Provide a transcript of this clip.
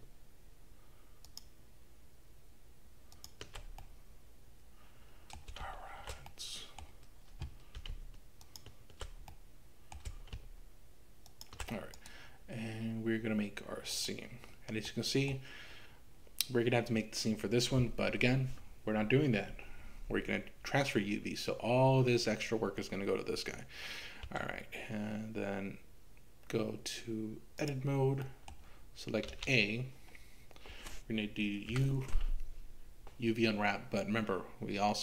And we're gonna make our scene. And as you can see, we're gonna have to make the scene for this one, but again, we're not doing that. We're gonna transfer UV, so all this extra work is gonna go to this guy. All right, and then go to edit mode, select A. We're gonna do UV unwrap, but remember, we also